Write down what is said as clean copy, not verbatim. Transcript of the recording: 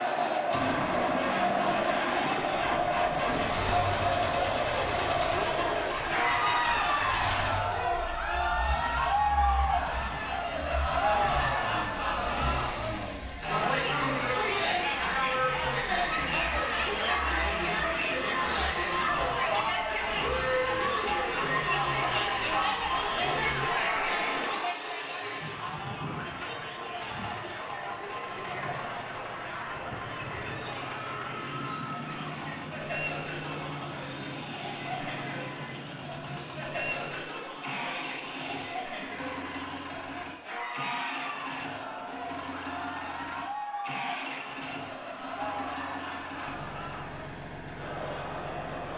(no speech)